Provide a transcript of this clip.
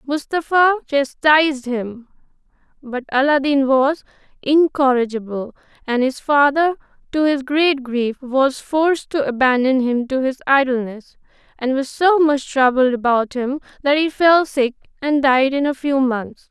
Mustafa chastised him, but Aladdin was incorrigible, and his father, to his great grief, was forced to abandon him to his idleness, and was so much troubled about him that he fell sick and died in a few months.